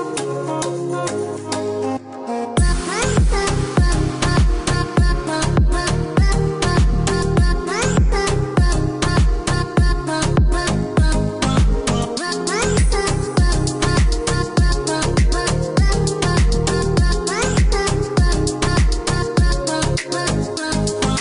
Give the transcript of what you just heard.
(no speech)